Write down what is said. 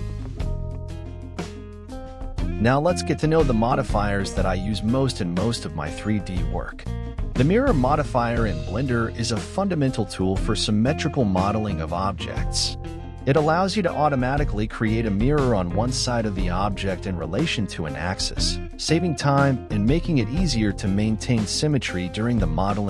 Now let's get to know the modifiers that I use most in most of my 3D work. The mirror modifier in Blender is a fundamental tool for symmetrical modeling of objects. It allows you to automatically create a mirror on one side of the object in relation to an axis, saving time and making it easier to maintain symmetry during the modeling